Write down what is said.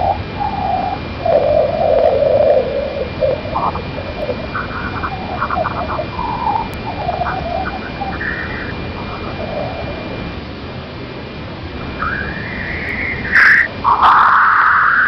(no speech)